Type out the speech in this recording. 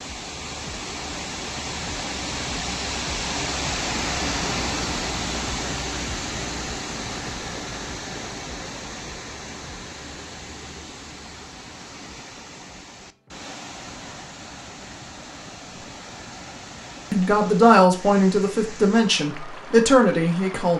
Got the dials pointing to the 5th dimension. Eternity, he called